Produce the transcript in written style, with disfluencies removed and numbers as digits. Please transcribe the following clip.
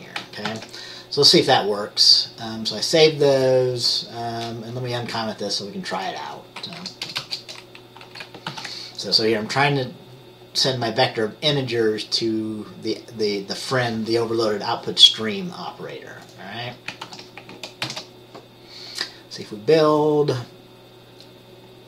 here, okay? So let's see if that works. So I saved those, and let me uncomment this so we can try it out. So here I'm trying to send my vector of integers to the friend, the overloaded output stream operator. All right. See if we build.